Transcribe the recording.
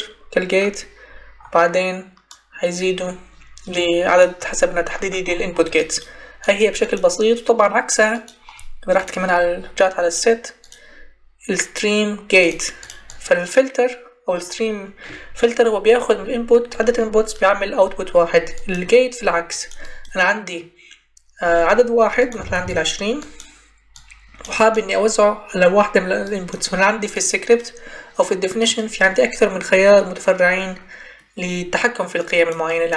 كالجيت، بعدين هيزيدوا لعدد حسبنا تحديدي للإنبوت جيتس. هي بشكل بسيط. وطبعا عكسها إذا رحت كمان رجعت على الست الستريم جيت، فالفلتر أو الستريم فلتر هو بياخد من الإنبوت عدة إنبوتس بيعمل أوتبوت واحد. الجيت في العكس، أنا عندي عدد واحد مثلا عندي 20 وحابب إني أوزعه على واحدة من الإنبوتس. أنا عندي في السكريبت أو في الديفينيشن في عندي أكثر من خيار متفرعين للتحكم في القيم المعينة.